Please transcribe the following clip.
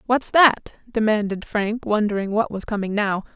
"What's that?" demanded Frank, wondering what was coming now.